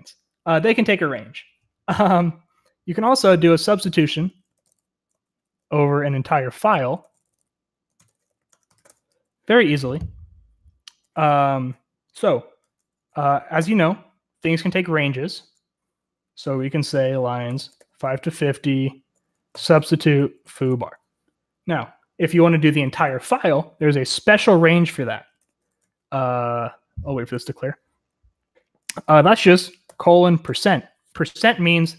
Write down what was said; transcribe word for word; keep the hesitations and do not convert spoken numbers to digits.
Uh, they can take a range. Um, you can also do a substitution over an entire file very easily. Um, so, uh, as you know, things can take ranges. So we can say lines five to fifty, substitute foobar. Now, if you want to do the entire file, there's a special range for that. Uh, I'll wait for this to clear. Uh, that's just colon percent. Percent means